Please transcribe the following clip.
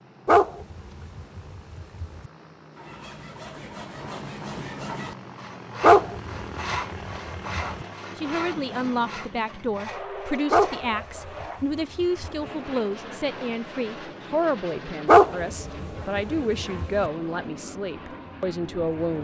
She hurriedly unlocked the back door, produced the axe, and with a few skillful blows set Anne free. "Horribly," panted Chris, "but I do wish you'd go and let me sleep. Poison to a wound.